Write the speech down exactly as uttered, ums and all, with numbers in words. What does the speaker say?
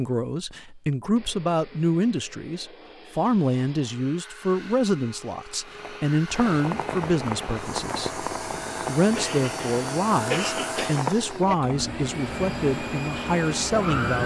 grows in groups about new industries, farmland is used for residence lots and in turn for business purposes. Rents therefore rise, and this rise is reflected in the higher selling value